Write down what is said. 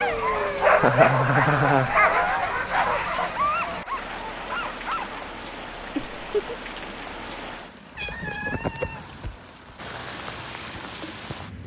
(no speech)